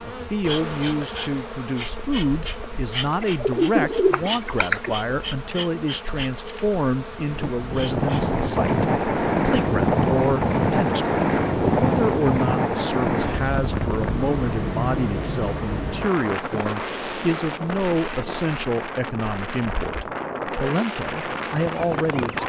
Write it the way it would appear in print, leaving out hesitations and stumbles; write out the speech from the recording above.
field used to produce food is not a direct want gratifier until it is transformed into a residence site, playground, or tennis court. Whether or not the service has for a moment embodied itself in material form is of no essential economic import. Palenque, I have already explained.